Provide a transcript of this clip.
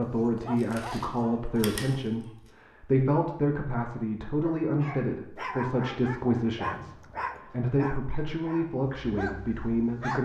authority as to call up their attention, they felt their capacity totally unfitted for such disquisitions, and they perpetually fluctuated between the